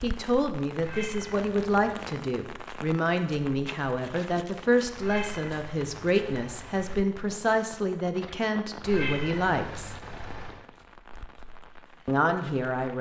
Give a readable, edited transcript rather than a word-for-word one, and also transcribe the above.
He told me that this is what he would like to do, reminding me, however, that the first lesson of his greatness has been precisely that he can't do what he likes. On here, I